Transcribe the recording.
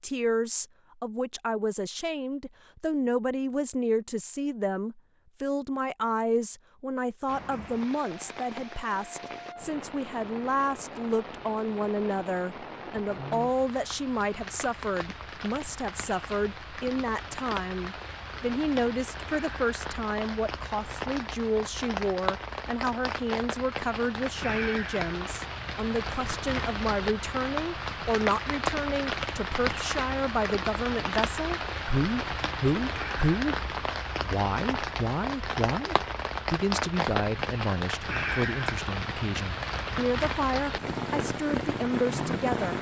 Tears, of which I was ashamed, though nobody was near to see them, filled my eyes when I thought of the months that had passed since we had last looked on one another, and of all that she must have suffered in that time. Then he noticed for the first time what costly jewels she wore, and how her hands were covered with shining gems. On the question of my returning or not returning to Perthshire by the government vessel. Who? Why? Begins to be dyed and varnished for the interesting occasion. Near the fire, I stirred the embers together